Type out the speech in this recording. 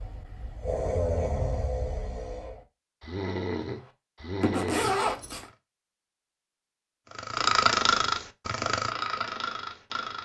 (no speech)